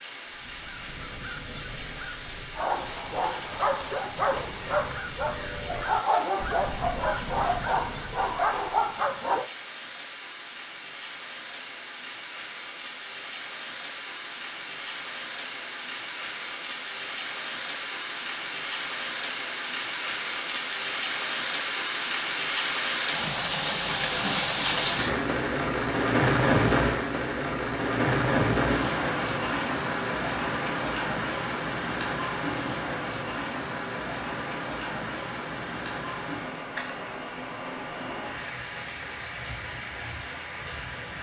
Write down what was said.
(no speech)